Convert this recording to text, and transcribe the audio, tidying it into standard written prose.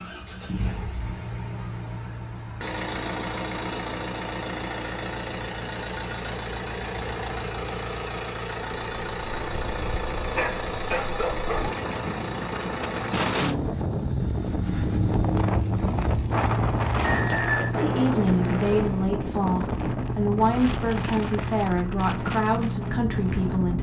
Fall, and the Winesburg County Fair had brought crowds of country people into